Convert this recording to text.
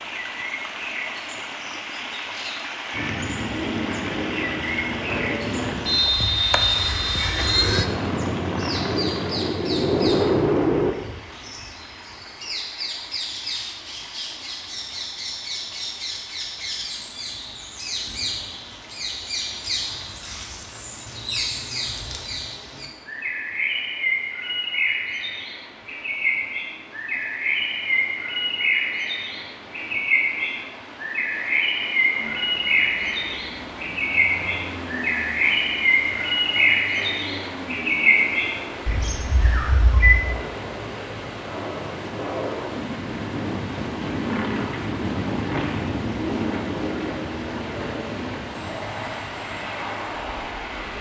(no speech)